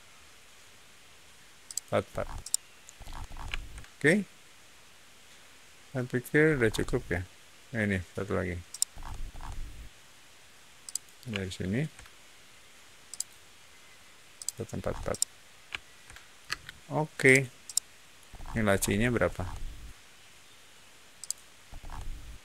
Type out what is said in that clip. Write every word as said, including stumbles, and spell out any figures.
that part. Oke, okay. Saya pikir udah cukup ya. Nah, ini satu lagi dari sini ke tempat empat. Oke, okay. Ini lacinya berapa?